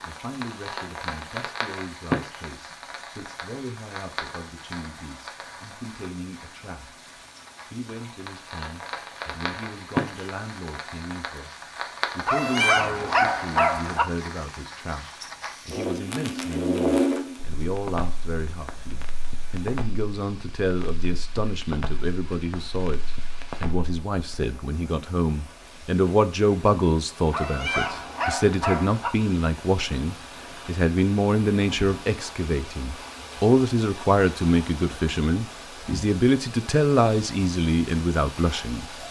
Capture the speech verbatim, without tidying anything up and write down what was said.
I finally rescued a fantastic old glass case, fixed very high up above the chimney piece, and containing a trap. He went in his time, and when he was gone the landlord came in for us. We told him the various histories we had heard about his trap, and he was immensely amused, and we all laughed very heartily. And then he goes on to tell of the astonishment of everybody who saw it, and what his wife said when he got home, and of what Joe Buggles thought about it. He said it had not been like washing, it had been more in the nature of excavating. All that is required to make a good fisherman is the ability to tell lies easily and without blushing.